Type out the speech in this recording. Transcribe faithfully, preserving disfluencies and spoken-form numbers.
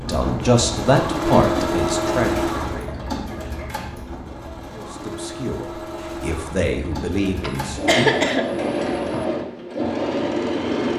On just that part of his trajectory. Most obscure, if they who believe in